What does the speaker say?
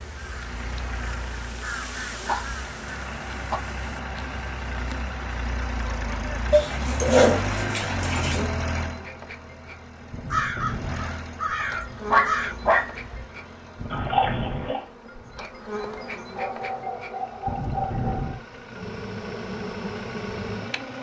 (no speech)